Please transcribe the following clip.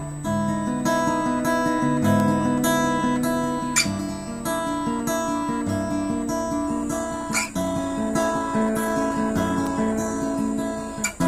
(no speech)